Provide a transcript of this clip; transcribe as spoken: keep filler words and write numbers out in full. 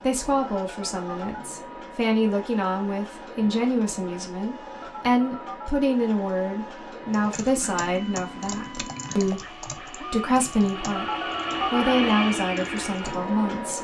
They squabbled for some minutes, Fanny looking on with ingenuous amusement, and putting in a word, now for this side, now for that, the De Crespigny Park, where they now resided for some twelve months.